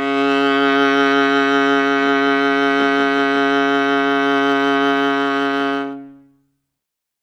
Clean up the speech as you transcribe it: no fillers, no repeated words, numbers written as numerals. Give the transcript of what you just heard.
(no speech)